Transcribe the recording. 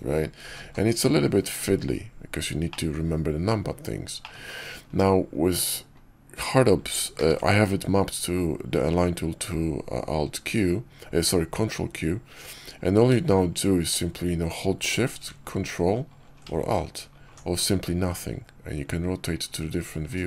right? And it's a little bit fiddly because you need to remember the numpad things. Now with hard-ups, I have it mapped to the align tool to Control Q, and all you now do is simply hold Shift, Control or Alt, or simply nothing, and you can rotate to different views.